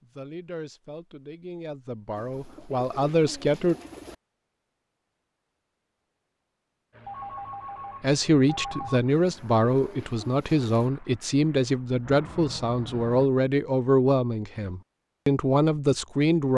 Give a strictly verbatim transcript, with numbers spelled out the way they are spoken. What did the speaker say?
The leaders fell to digging at the burrow, while others scattered. As he reached the nearest burrow, it was not his own. It seemed as if the dreadful sounds were already overwhelming him. In one of the screened